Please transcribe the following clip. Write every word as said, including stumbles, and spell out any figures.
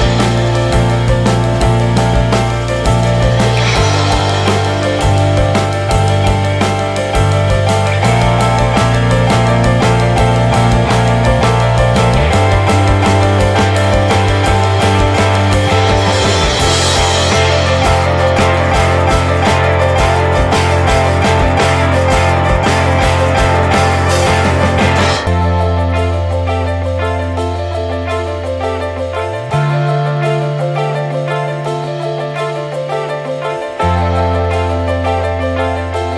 (no speech)